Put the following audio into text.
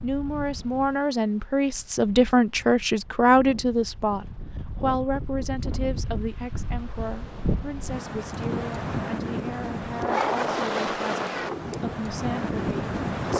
Numerous mourners and priests of different churches crowded to the spot, while representatives of the ex-emperor, Princess Wisteria, and the heir apparent also were present, of whose sanford